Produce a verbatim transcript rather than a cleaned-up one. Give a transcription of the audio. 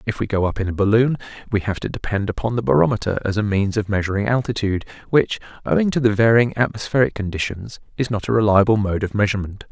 If we go up in a balloon, we have to depend upon the barometer as a means of measuring altitude, which, owing to the varying atmospheric conditions, is not a reliable mode of measurement.